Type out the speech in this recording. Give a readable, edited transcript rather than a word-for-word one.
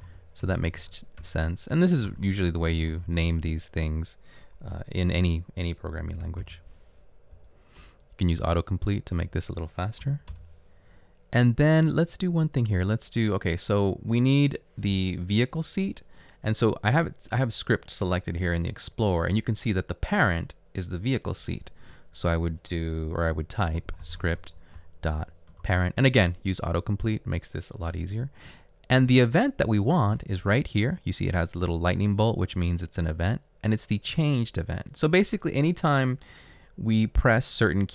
So that makes sense. And this is usually the way you name these things in any programming language. You can use autocomplete to make this a little faster. And then let's do one thing here. Let's do, okay, so we need the vehicle seat. And so I have script selected here in the Explorer, and you can see that the parent is the vehicle seat. So I would type script.parent, and again, use autocomplete, makes this a lot easier. And the event that we want is right here. You see it has the little lightning bolt, which means it's an event, and it's the changed event. So basically anytime we press certain